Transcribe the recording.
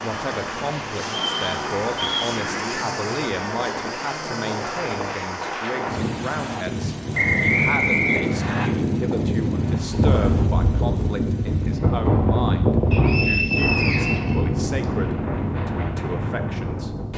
Whatever conflicts, therefore, the honest Cavalier might have had to maintain against Whigs and Roundheads, he had at least been hitherto undisturbed by conflict in his own mind, on two duties equally sacred between two affections.